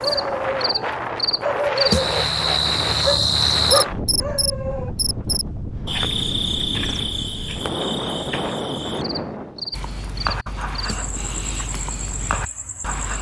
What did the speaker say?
(no speech)